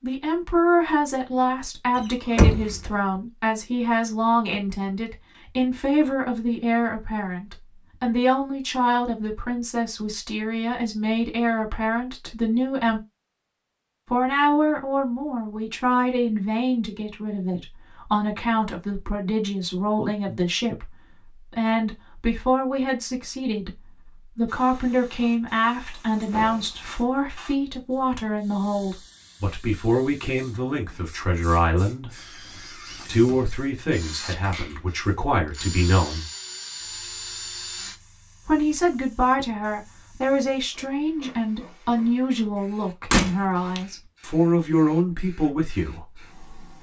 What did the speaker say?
The Emperor has at last abdicated his throne, as he has long intended, in favor of the Heir apparent, and the only child of the Princess Wistaria is made Heir apparent to the new Emperor. For an hour or more we tried in vain to get rid of it, on account of the prodigious rolling of the ship, and, before we had succeeded, the carpenter came aft and announced 4 feet of water in the hold. But before we came the length of Treasure Island, 2 or 3 things had happened which require to be known. When he said goodbye to her, there was a strange and unusual look in her eyes. 4 of your own people with you?